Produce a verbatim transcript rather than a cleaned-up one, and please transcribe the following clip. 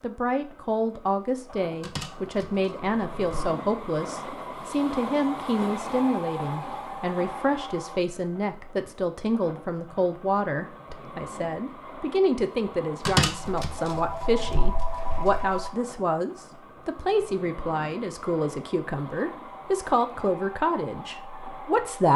The bright, cold August day, which had made Anna feel so hopeless, seemed to him keenly stimulating, and refreshed his face and neck that still tingled from the cold water. I said, beginning to think that his yarn smelt somewhat fishy, what house this was. The place, he replied, as cool as a cucumber, is called Clover Cottage. What's that?